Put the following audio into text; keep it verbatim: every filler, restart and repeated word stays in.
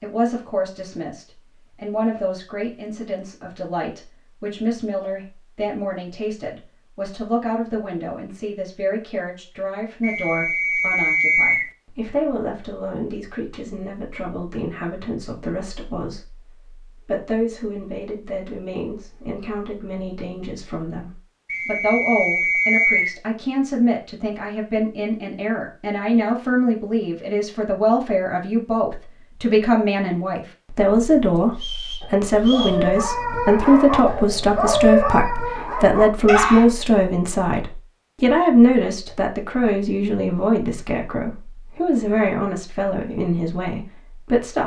It was, of course, dismissed, and one of those great incidents of delight which Miss Milner that morning tasted was to look out of the window and see this very carriage drive from the door unoccupied. If they were left alone, these creatures never troubled the inhabitants of the rest of Oz, but those who invaded their domains encountered many dangers from them. But though old and a priest, I can submit to think I have been in an error, and I now firmly believe it is for the welfare of you both to become man and wife. There was a door and several windows, and through the top was stuck a stovepipe that led from a small stove inside. Yet I have noticed that the crows usually avoid the Scarecrow, who is a very honest fellow in his way, but still,